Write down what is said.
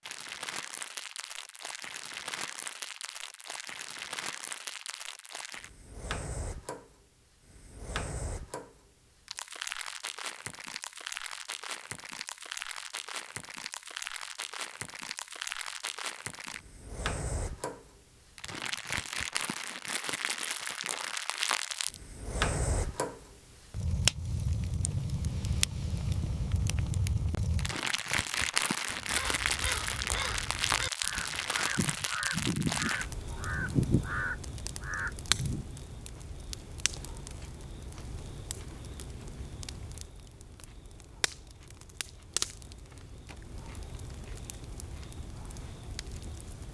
(no speech)